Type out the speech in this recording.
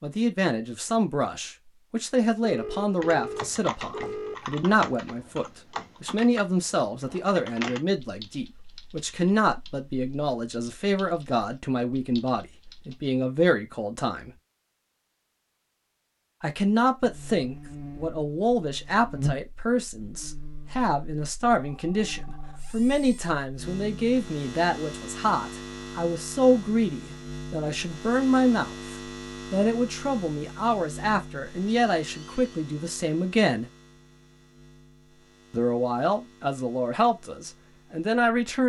but the advantage of some brush, which they had laid upon the raft to sit upon, I did not wet my foot, which many of themselves at the other end were mid-leg deep, which cannot but be acknowledged as a favor of God to my weakened body, it being a very cold time. I cannot but think what a wolvish appetite persons have in a starving condition, for many times when they gave me that which was hot, I was so greedy that I should burn my mouth, that it would trouble me hours after, and yet I should quickly do the same again. There a while, as the Lord helped us, and then I returned